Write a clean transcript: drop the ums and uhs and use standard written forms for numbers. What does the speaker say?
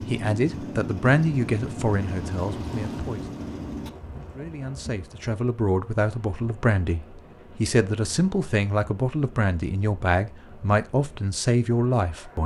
He added that the brandy you get at foreign hotels was mere poison. It's really unsafe to travel abroad without a bottle of brandy. He said that a simple thing like a bottle of brandy in your bag might often save your life.